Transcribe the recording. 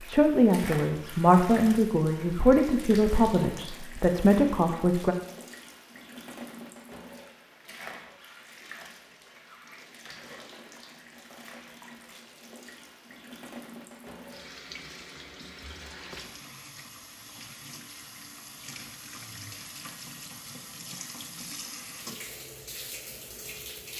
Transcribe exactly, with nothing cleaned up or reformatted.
Shortly afterwards, Marfa and Grigori reported to Fyodor Pavlovich that Smedyakov was gra-